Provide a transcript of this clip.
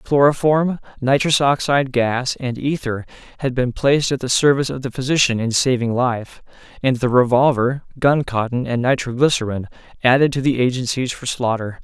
Chloroform, nitrous oxide gas, and ether had been placed at the service of the physician in saving life, and the revolver, gun cotton, and nitroglycerin added to the agencies for slaughter.